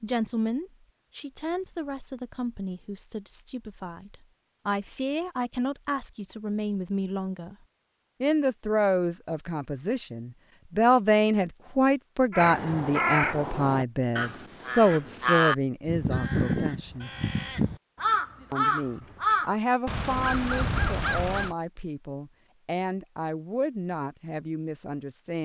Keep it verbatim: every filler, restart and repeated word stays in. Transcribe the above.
Gentlemen," she turned to the rest of the company, who stood stupefied, "I fear I cannot ask you to remain with me longer." In the throes of composition Belvane had quite forgotten the apple pie bed, so absorbing is our profession. I have a fondness for all my people, and I would not have you misunderstand.